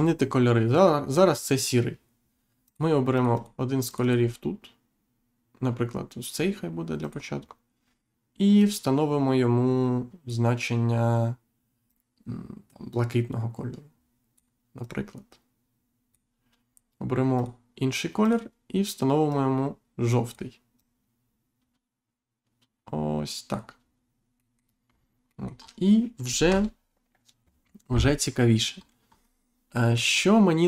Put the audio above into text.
Змінити кольори. Зараз це сірий. Ми оберемо один з кольорів тут. Наприклад, ось цей хай буде для початку. І встановимо йому значення блакитного кольору. Наприклад. Оберемо інший колір і встановимо йому жовтий. Ось так. От. І вже цікавіше. Що мені